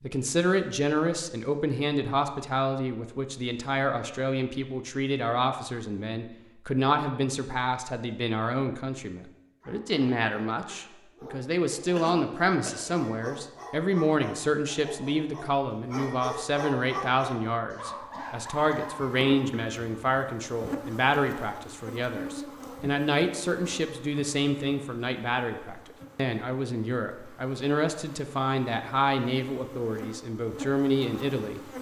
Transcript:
The considerate, generous, and open-handed hospitality with which the entire Australian people treated our officers and men could not have been surpassed had they been our own countrymen. But it didn't matter much, because they was still on the premises somewheres. Every morning, certain ships leave the column and move off 7,000 or 8,000 yards as targets for range measuring, fire control, and battery practice for the others. And at night, certain ships do the same thing for night battery practice. Then I was in Europe. I was interested to find that high naval authorities in both Germany and Italy